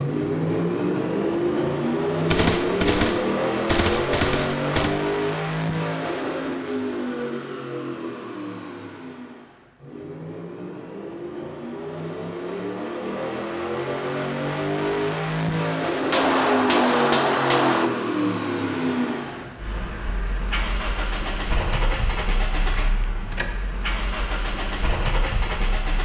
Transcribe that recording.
(no speech)